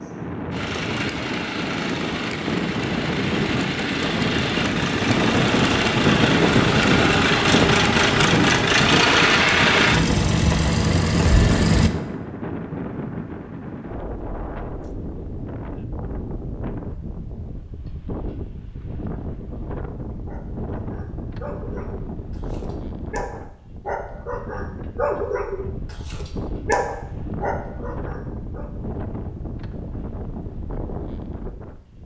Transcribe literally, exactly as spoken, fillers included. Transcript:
(no speech)